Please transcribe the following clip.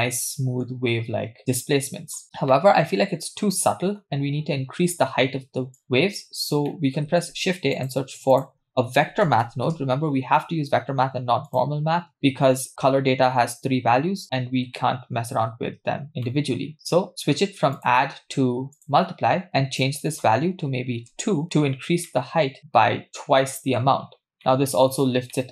nice smooth wave-like displacements. However, I feel like it's too subtle and we need to increase the height of the waves. So we can press Shift-A and search for a vector math node. Remember, we have to use vector math and not normal math because color data has 3 values and we can't mess around with them individually. So switch it from add to multiply and change this value to maybe 2 to increase the height by twice the amount. Now this also lifts it